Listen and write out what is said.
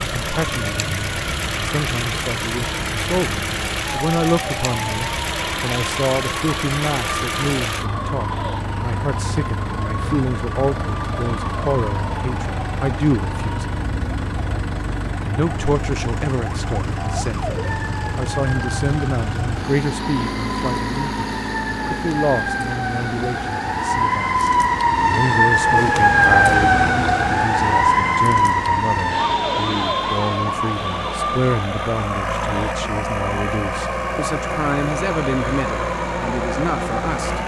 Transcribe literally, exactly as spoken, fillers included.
attacking me. Sometimes that he wished to console me, but when I looked upon her, when I saw the filthy mass that moved from the top, my heart sickened and my feelings were altered to those of horror and hatred. I do refuse him. No torture shall ever extort him, said Philip. I saw him descend the mountain with greater speed than the flight of an eagle, quickly lost among the undulations of the sea of ice. The anger smoking high enthusiastic journey with her mother, who, born in freedom, spurned the bondage to which she is now reduced. No such crime has ever been committed, and it is not for us to